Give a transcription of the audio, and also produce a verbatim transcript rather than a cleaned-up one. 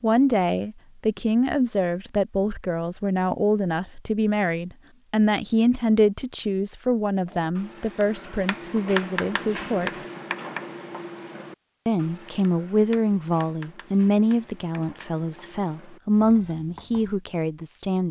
One day the king observed that both girls were now old enough to be married, and that he intended to choose for one of them the first prince who visited his court. Then came a withering volley, and many of the gallant fellows fell, among them he who carried the standard.